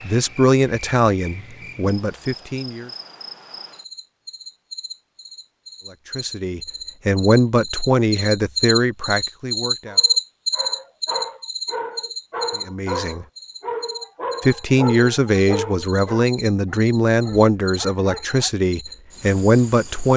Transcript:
This brilliant Italian, when but 15 years electricity, and when but 20 had the theory practically worked out. Amazing. 15 years of age was reveling in the dreamland wonders of electricity, and when but 20